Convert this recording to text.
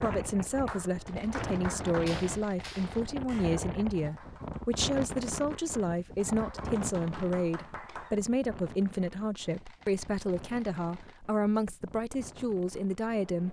Roberts himself has left an entertaining story of his life in 41 years in India, which shows that a soldier's life is not tinsel and parade, but is made up of infinite hardship. The Battle of Kandahar are amongst the brightest jewels in the diadem